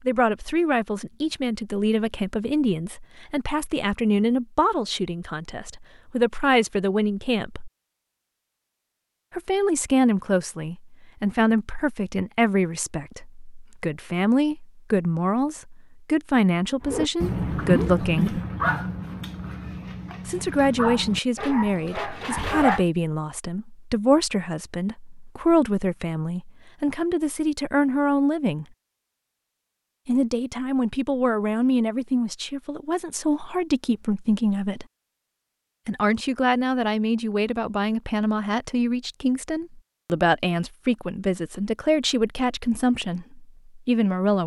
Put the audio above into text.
They brought up 3 rifles and each man took the lead of a camp of Indians and passed the afternoon in a bottle shooting contest, with a prize for the winning camp. Her family scanned him closely and found him perfect in every respect. Good family, good morals, good financial position, good looking. Since her graduation, she has been married, has had a baby and lost him, divorced her husband, quarreled with her family, and come to the city to earn her own living. In the daytime, when people were around me and everything was cheerful, it wasn't so hard to keep from thinking of it. And aren't you glad now that I made you wait about buying a Panama hat till you reached Kingston? About Anne's frequent visits and declared she would catch consumption. Even Marilla